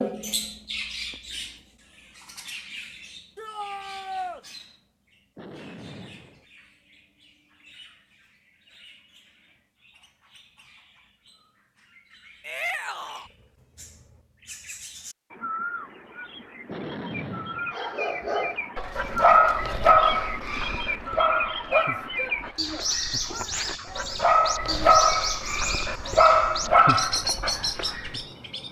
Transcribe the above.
(no speech)